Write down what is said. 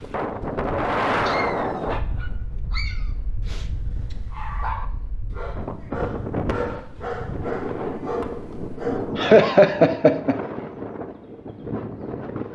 (no speech)